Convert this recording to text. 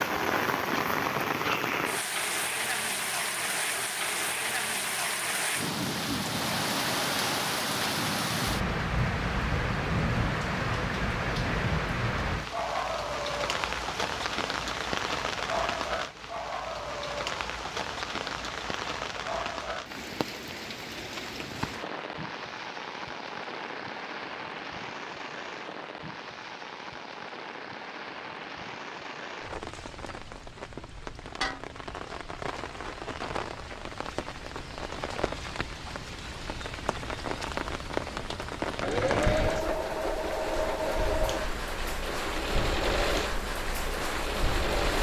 (no speech)